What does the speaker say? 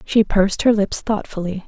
She pursed her lips thoughtfully.